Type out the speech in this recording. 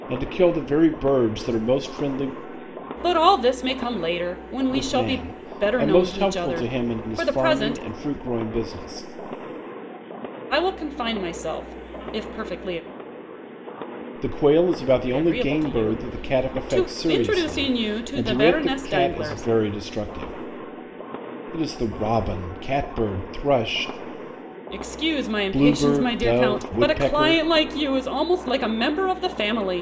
and to kill the very birds that are most friendly. But all this may come later, when we shall be better known to each other. To him in his For the present, and fruit-growing business. I will confine myself, if perfectly. The quail is about the only game bird that the Kadic affects seriously. Introducing you to the Baroness Danglars. Cat is very destructive. It is the robin, catbird, thrush. Excuse my impatience, my dear Count, but a client like you is almost like a member of the family.